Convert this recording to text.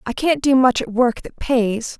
I can't do much at work that pays.